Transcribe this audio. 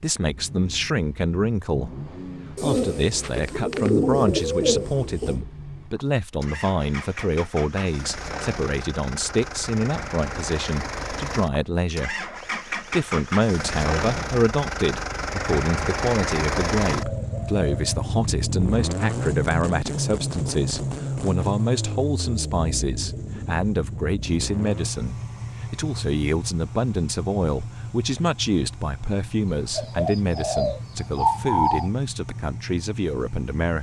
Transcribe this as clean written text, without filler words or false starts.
This makes them shrink and wrinkle. After this, they are cut from the branches which supported them, but left on the vine for 3 or 4 days, separated on sticks in an upright position to dry at leisure. Different modes, however, are adopted according to the quality of the grape. Clove is the hottest and most acrid of aromatic substances, one of our most wholesome spices, and of great use in medicine. It also yields an abundance of oil, which is much used by perfumers and in medicine, article of food in most of the countries of Europe and America.